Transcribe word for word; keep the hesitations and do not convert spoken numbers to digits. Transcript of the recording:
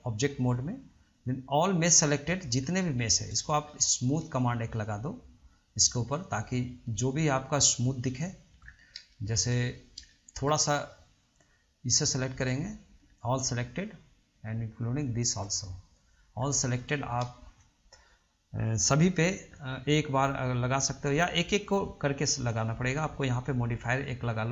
Object mode में, then all mesh selected, जितने भी मेश है इसको आप स्मूथ कमांड एक लगा दो इसके ऊपर, ताकि जो भी आपका स्मूथ दिखे। जैसे थोड़ा सा इसे सेलेक्ट करेंगे, all selected and including this also, all selected आप सभी पे एक बार लगा सकते हो या एक एक को करके लगाना पड़ेगा आपको। यहाँ पे मॉडिफायर एक लगा लो।